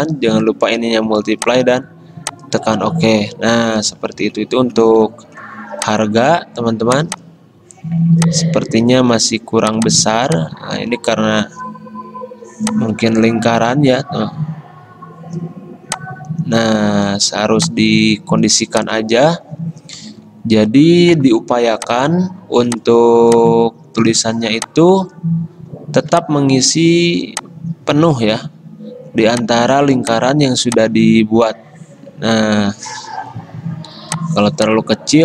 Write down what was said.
jangan lupa ininya multiply dan tekan OK. Nah, seperti itu untuk harga, teman-teman. Sepertinya masih kurang besar. Nah, ini karena mungkin lingkaran ya. Nah, harus dikondisikan aja. Jadi diupayakan untuk tulisannya itu tetap mengisi penuh ya di antara lingkaran yang sudah dibuat. Nah, kalau terlalu kecil